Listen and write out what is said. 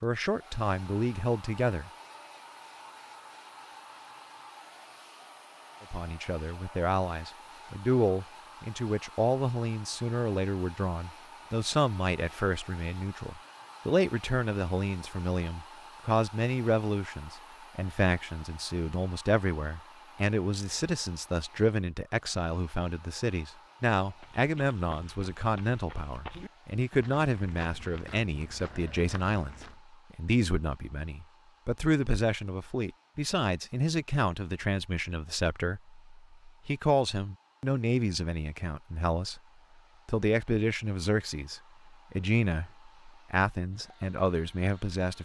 For a short time, the League held together upon each other with their allies, a duel into which all the Hellenes sooner or later were drawn, though some might at first remain neutral. The late return of the Hellenes from Ilium caused many revolutions, and factions ensued almost everywhere, and it was the citizens thus driven into exile who founded the cities. Now, Agamemnon's was a continental power, and he could not have been master of any except the adjacent islands, and these would not be many, but through the possession of a fleet. Besides, in his account of the transmission of the scepter, he calls him no navies of any account in Hellas, till the expedition of Xerxes, Aegina, Athens, and others may have possessed a